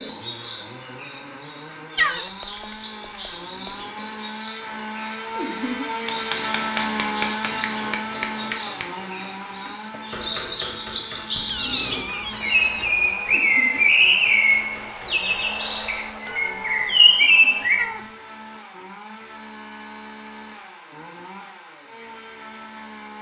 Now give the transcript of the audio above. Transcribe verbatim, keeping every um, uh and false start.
(no speech)